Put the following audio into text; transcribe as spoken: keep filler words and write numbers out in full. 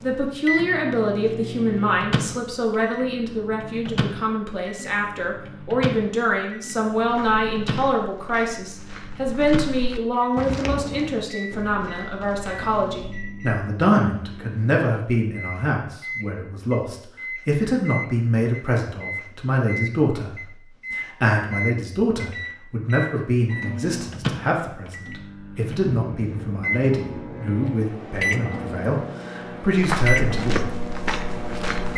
The peculiar ability of the human mind to slip so readily into the refuge of the commonplace after, or even during, some well-nigh intolerable crisis has been to me long one of the most interesting phenomena of our psychology. Now, the diamond could never have been in our house, where it was lost, if it had not been made a present of to my lady's daughter. And my lady's daughter would never have been in existence to have the present, if it had not been for my lady, who, with pain and travail, produced her into the world.